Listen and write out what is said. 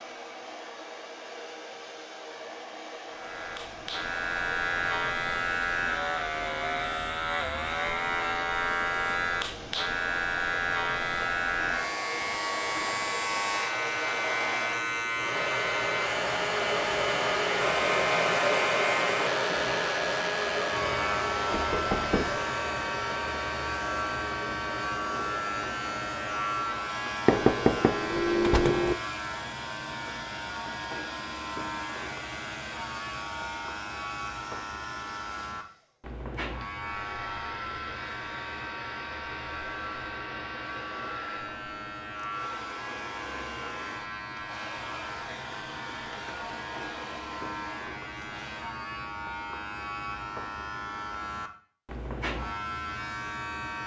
(no speech)